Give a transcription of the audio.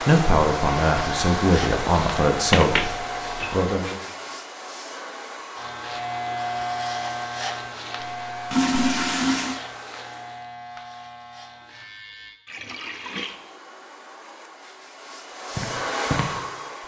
No power upon earth is so worthy of honor for itself, brother.